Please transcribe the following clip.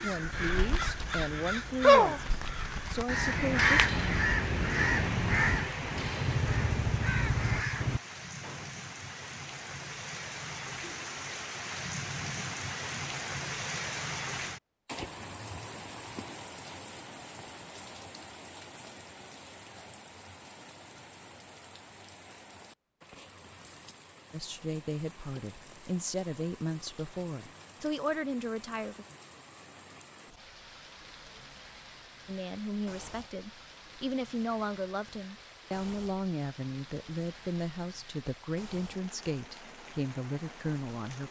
One flew east and one flew west. So I suppose this... Yesterday they had parted, instead of 8 months before. So he ordered him to retire with a man whom he respected, even if he no longer loved him. Down the long avenue that led from the house to the great entrance gate came the Little Colonel on her